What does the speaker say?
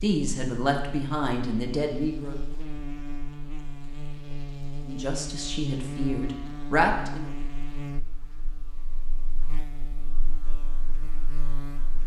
These had been left behind in the dead Negro. And just as she had feared, wrapped in